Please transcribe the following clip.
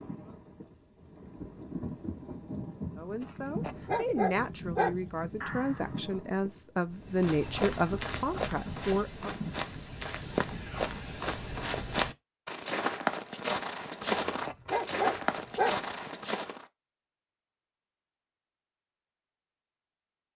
So and so, they naturally regard the transaction as of the nature of a contract or